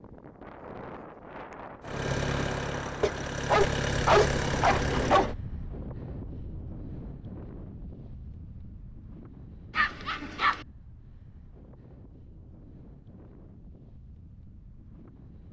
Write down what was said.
(no speech)